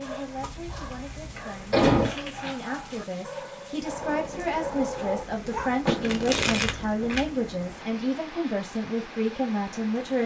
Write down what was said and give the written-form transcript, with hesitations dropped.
He led her to one of his friends, and as we have seen after this, he describes her as mistress of the French, English, and Italian languages, and even conversant with Greek and Latin literature.